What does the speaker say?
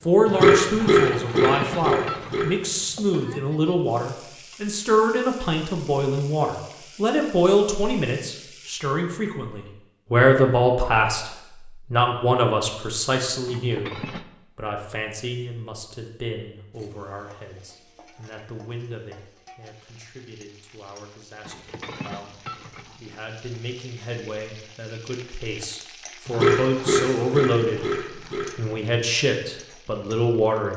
4 large spoonfuls of rye flour, mixed smooth in a little water, and stirred in a pint of boiling water. Let it boil 20 minutes, stirring frequently. Where the ball passed, not one of us precisely knew, but I fancy it must have been over our heads, and that the wind of it may have contributed to our disaster. Well, we had been making headway at a good pace for a boat so overloaded, and we had shipped but little water